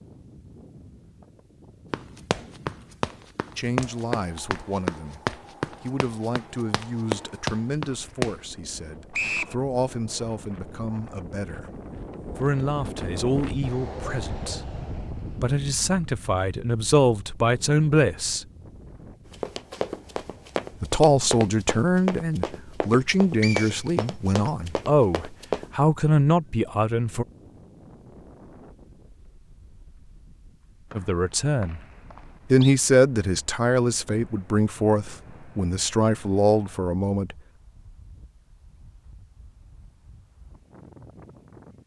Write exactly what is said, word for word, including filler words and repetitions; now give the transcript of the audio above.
Change lives with one of them. He would have liked to have used a tremendous force, he said, throw off himself and become a better. For in laughter is all evil present, but it is sanctified and absolved by its own bliss. The tall soldier turned and, lurching dangerously, went on. Oh, how can I not be ardent for of the return? Then he said that his tireless fate would bring forth, when the strife lulled for a moment,